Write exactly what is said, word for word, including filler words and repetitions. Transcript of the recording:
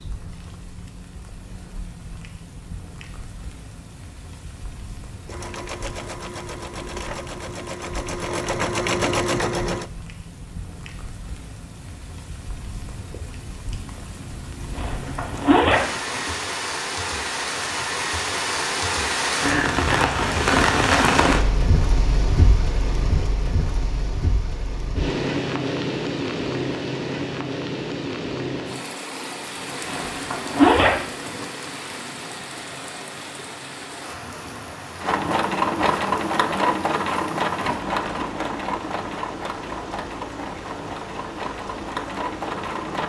(no speech)